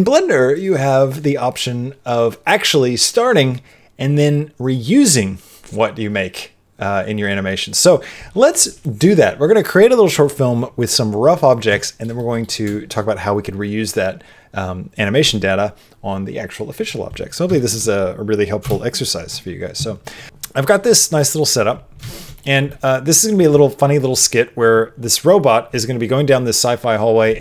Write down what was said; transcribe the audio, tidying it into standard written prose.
In Blender, you have the option of actually starting and then reusing what you make in your animation. So let's do that. We're going to create a little short film with some rough objects, and then we're going to talk about how we could reuse that animation data on the actual official object. So hopefully this is a really helpful exercise for you guys. So I've got this nice little setup, and this is going to be a little funny little skit where this robot is going to be going down this sci-fi hallway